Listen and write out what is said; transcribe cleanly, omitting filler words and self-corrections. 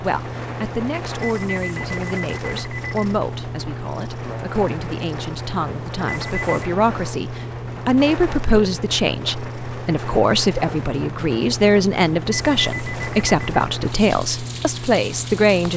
Well, at the next ordinary meeting of the neighbours, or mote, as we call it, according to the ancient tongue of the times before bureaucracy, a neighbour proposes the change, and of course, if everybody agrees, there is an end of discussion, except about details. Just place the Grange